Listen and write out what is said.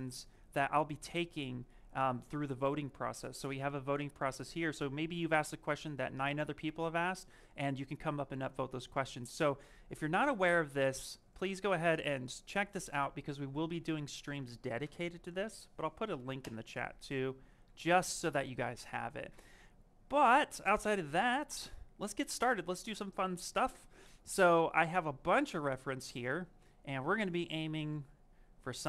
that I'll be taking through the voting process. So we have a voting process here. So maybe you've asked a question that 9 other people have asked, and you can come up and upvote those questions. So if you're not aware of this, please go ahead and check this out, because we will be doing streams dedicated to this, but I'll put a link in the chat too, just so that you guys have it. But outside of that, let's get started. Let's do some fun stuff. So I have a bunch of reference here, and we're going to be aiming for some